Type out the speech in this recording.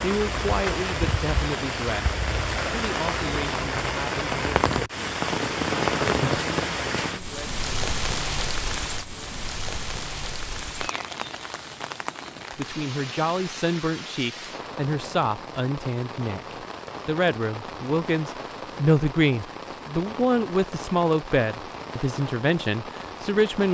He will quietly but definitely threaten, really often waiting for it to happen very quickly. Between her jolly sunburnt cheek and her soft untanned neck. The red room, Wilkins. No, the green. The one with the small oak bed. With his intervention, Sir Richmond